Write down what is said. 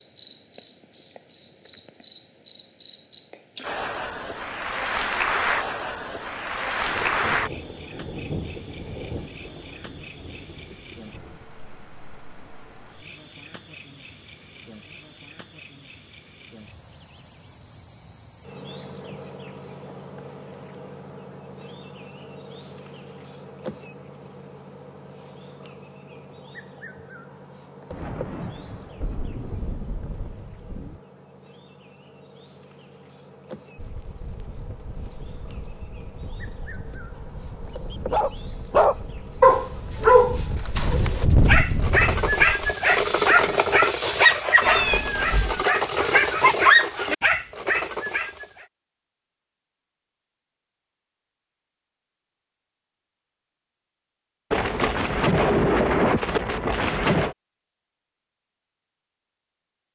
(no speech)